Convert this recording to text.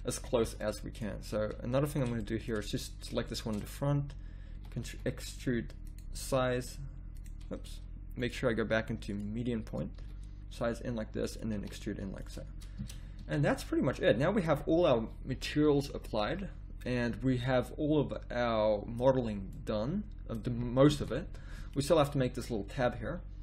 as close as we can. So another thing I'm going to do here is just select this one in the front, extrude size, oops, make sure I go back into median point, size in like this, and then extrude in like so. And that's pretty much it. Now we have all our materials applied, and we have all of our modeling done, most of it. We still have to make this little tab here.